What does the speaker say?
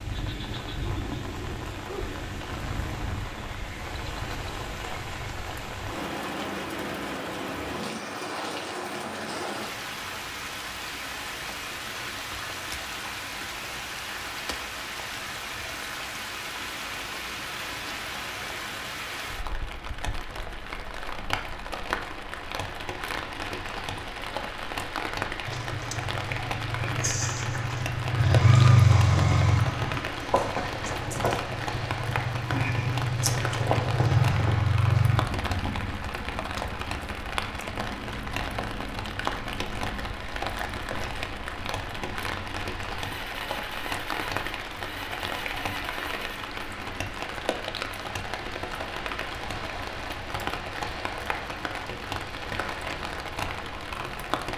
(no speech)